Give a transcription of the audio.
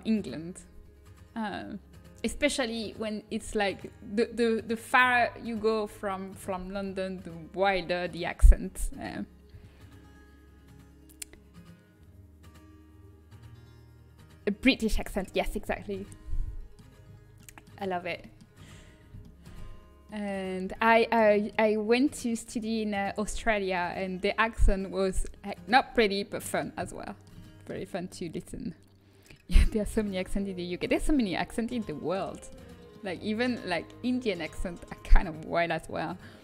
England. Especially when it's like the far you go from London, the wilder the accent. A British accent, yes, exactly. I love it. And I went to study in Australia, and the accent was like not pretty but fun as well. Very fun to listen. Yeah, there are so many accents in the UK. There's so many accents in the world. Like even like Indian accents are kind of wild as well.